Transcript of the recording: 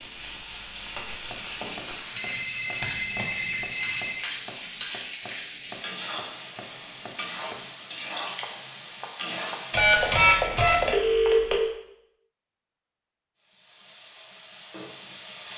(no speech)